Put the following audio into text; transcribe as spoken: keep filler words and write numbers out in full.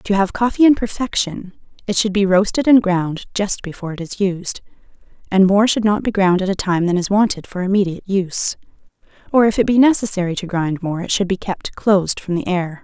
To have coffee in perfection, it should be roasted and ground just before it is used, and more should not be ground at a time than is wanted for immediate use. Or if it be necessary to grind more, it should be kept closed from the air.